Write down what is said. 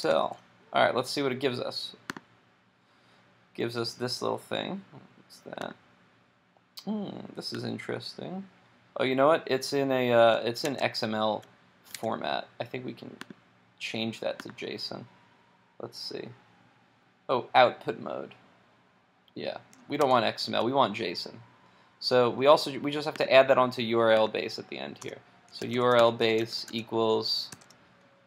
Sell. All right, let's see what it gives us. It gives us this little thing. What's that? This is interesting. Oh, you know what? It's in a it's in XML format. I think we can change that to JSON. Let's see. Oh, output mode. Yeah, we don't want XML. We want JSON. So we just have to add that onto URL base at the end here. So URL base equals